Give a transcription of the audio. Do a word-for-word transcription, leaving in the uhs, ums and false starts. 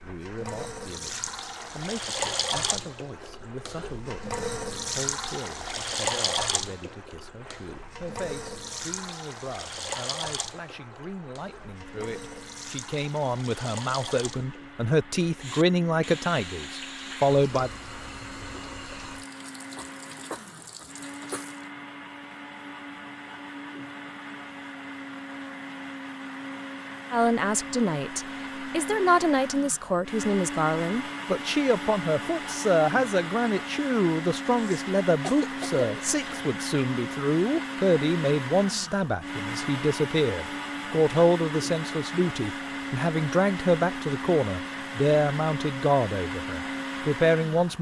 really remarkably amazingly, in such a voice, and with such a look, whole filled with clever eyes were ready to kiss her shoe. Her face streaming with blood, her eyes flashing green lightning through it, she came on with her mouth open and her teeth grinning like a tiger's, followed by... Alan asked a knight, "Is there not a knight in this court whose name is Garland?" "But she upon her foot, sir, has a granite shoe, the strongest leather boot, sir. Six would soon be through." Curdie made one stab at him as he disappeared, caught hold of the senseless Lootie, and having dragged her back to the corner, there mounted guard over her, preparing once more